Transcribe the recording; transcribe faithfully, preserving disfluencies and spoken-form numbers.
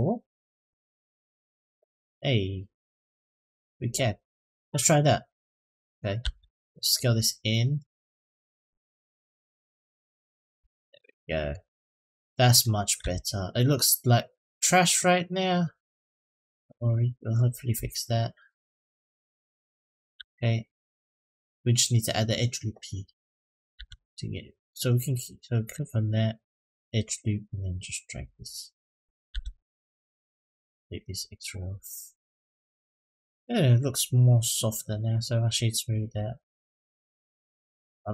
Hey, we can. Let's try that. Okay, let's scale this in. There we go. That's much better. It looks like trash right now. Or we'll hopefully fix that. Okay, we just need to add the edge loop key to get it. So we can keep, so click on that edge loop and then just drag this. Take this extra off. Yeah, it looks more softer now, so I'll shade smooth that.